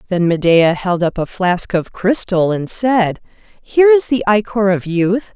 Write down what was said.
Then Medea held up a flask of crystal and said, "Here is the ichor of youth.